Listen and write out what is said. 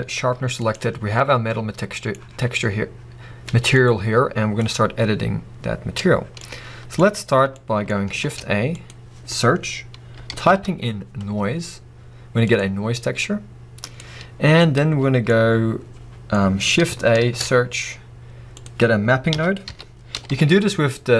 Sharpener selected. We have our metal material here, and we're going to start editing that material. So let's start by going Shift A, search, typing in noise. We're going to get a noise texture, and then we're going to go Shift A, search, get a mapping node. You can do this with the